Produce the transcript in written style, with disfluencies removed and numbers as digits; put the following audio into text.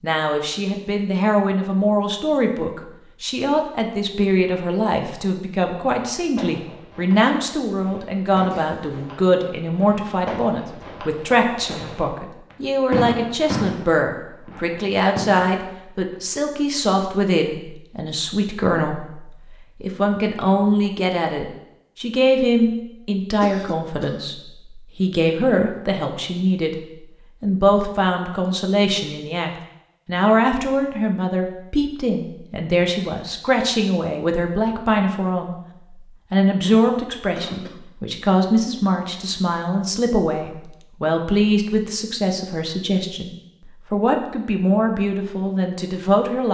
Now, if she had been the heroine of a moral storybook, she ought at this period of her life to have become quite saintly, renounced the world and gone about doing good in a mortified bonnet, with tracts in her pocket. You were like a chestnut burr, prickly outside, but silky soft within, and a sweet kernel. If one can only get at it. She gave him entire confidence. He gave her the help she needed, and both found consolation in the act. An hour afterward, her mother peeped in, and there she was, scratching away with her black pinafore on, and an absorbed expression which caused Mrs. March to smile and slip away, well pleased with the success of her suggestion. For what could be more beautiful than to devote her life